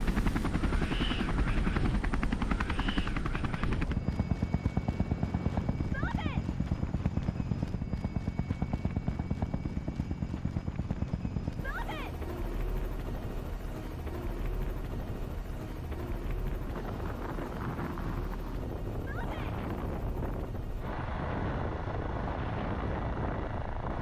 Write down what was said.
(no speech)